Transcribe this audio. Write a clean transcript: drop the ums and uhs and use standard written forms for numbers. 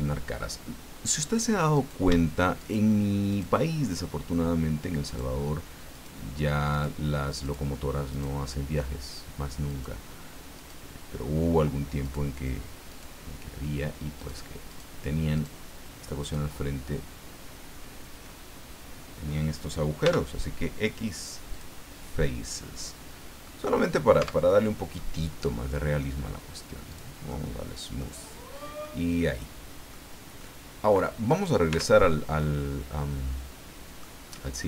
caras. Si usted se ha dado cuenta, en mi país, desafortunadamente, en El Salvador, ya las locomotoras no hacen viajes, más nunca. Pero hubo algún tiempo en que había, y pues que tenían esta cuestión al frente, tenían estos agujeros, así que X-Faces. Solamente para darle un poquitito más de realismo a la cuestión. Vamos a darle smooth. Y ahí. Ahora, vamos a regresar al